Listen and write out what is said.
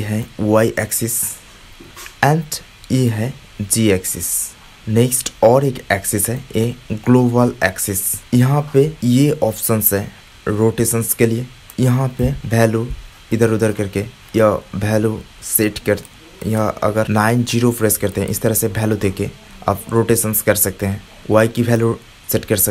है y axis and ये है g एक्सिस। नेक्स्ट और एक एक्सिस है ए ग्लोबल एक्सिस। यहाँ पे ये ऑप्शंस है रोटेशंस के लिए। यहाँ पे वैल्यू इधर उधर करके या वैल्यू सेट कर या अगर 90 प्रेस करते हैं इस तरह से वैल्यू देके आप रोटेशंस कर सकते हैं। y की वैल्यू सेट कर सकते हैं।